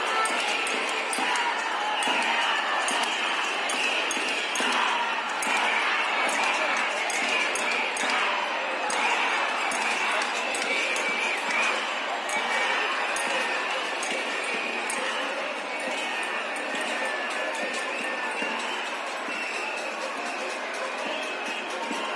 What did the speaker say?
(no speech)